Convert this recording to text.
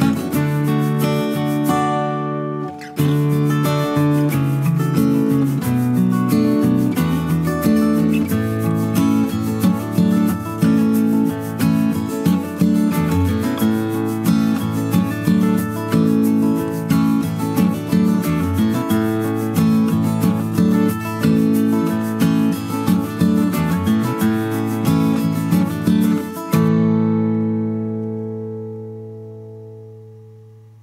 (no speech)